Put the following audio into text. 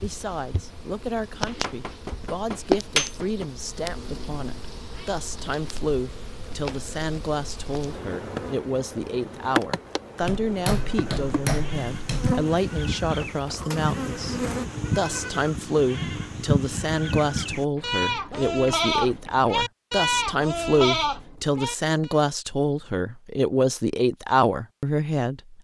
Besides, look at our country. God's gift of freedom stamped upon it. Thus time flew, till the sandglass told her it was the 8th hour. Thunder now peaked over her head, and lightning shot across the mountains. Thus time flew, till the sandglass told her it was the 8th hour. Thus time flew, till the sandglass told her it was the 8th hour. Her head,